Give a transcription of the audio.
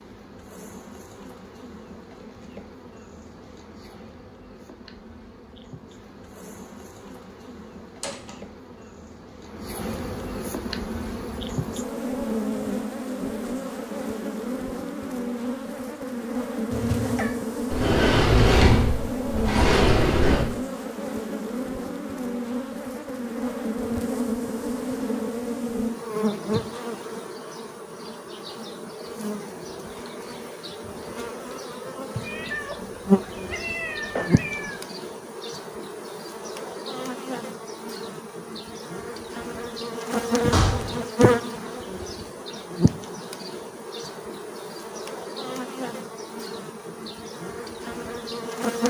(no speech)